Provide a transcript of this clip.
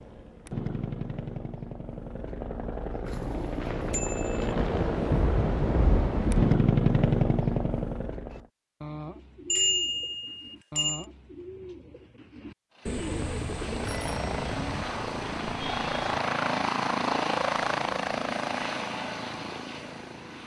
(no speech)